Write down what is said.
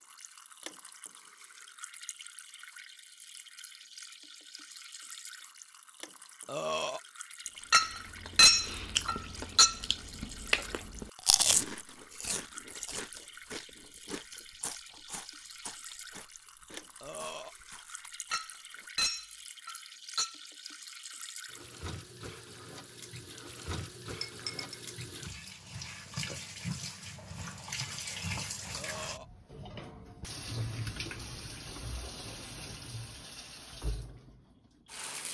(no speech)